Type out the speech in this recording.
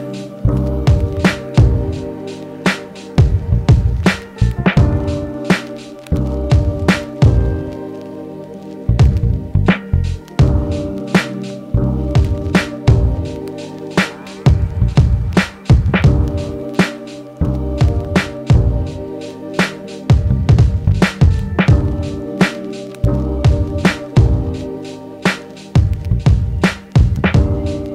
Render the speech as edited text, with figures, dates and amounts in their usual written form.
(no speech)